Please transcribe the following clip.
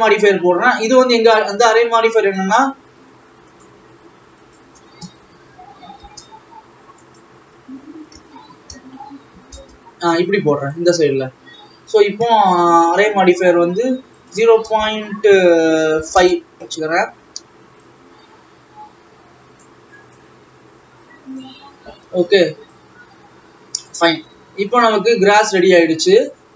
Modifier போடுறேன். இது வந்து எங்க அந்த அரே மாடிஃபையர் என்னன்னா இப்படி போடுறேன் இந்த சைடுல. ஸோ இப்போ அரே மாடிஃபையர் வந்து 0.5 வச்சுக்கிறேன். Okay fine. இப்போ நமக்கு கிராஸ் ரெடி ஆயிடுச்சு.